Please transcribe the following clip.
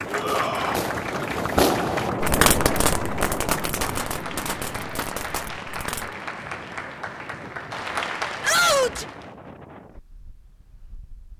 Out!